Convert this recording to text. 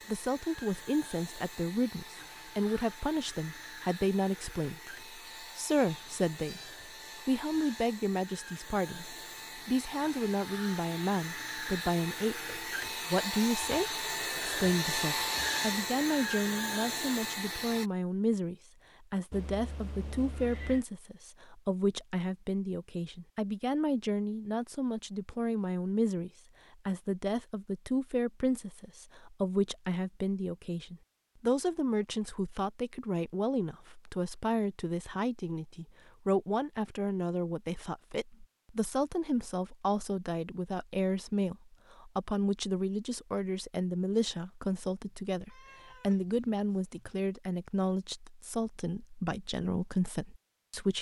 The Sultan was incensed at their rudeness and would have punished them had they not explained. "Sir," said they, "we humbly beg your Majesty's pardon. These hands were not written by a man, but by an ape." "What do you say?" exclaimed the Sultan. "I began my journey not so much deploring my own miseries, as the death of the 2 fair princesses of which I have been the occasion. I began my journey not so much deploring my own miseries, as the death of the 2 fair princesses of which I have been the occasion." Those of the merchants who thought they could write well enough to aspire to this high dignity wrote one after another what they thought fit. The Sultan himself also died without heirs male, upon which the religious orders and the militia consulted together, and the good man was declared and acknowledged Sultan by general consent, which